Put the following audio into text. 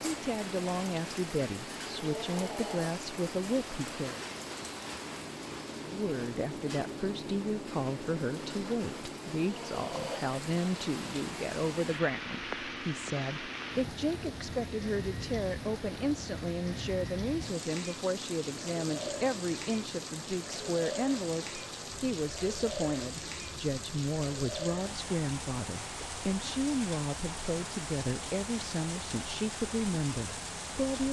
He tagged along after Betty, switching at the grass with a whip he carried. Word after that first eager call for her to wait. "Beats all how them two do get over the ground," he said. If Jake expected her to tear it open instantly and share the news with him before she had examined every inch of the big square envelope, he was disappointed. Judge Moore was Rob's grandfather, and she and Rob had played together every summer since she could remember.